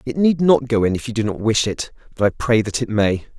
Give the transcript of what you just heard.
It need not go in if you do not wish it, but I pray that it may.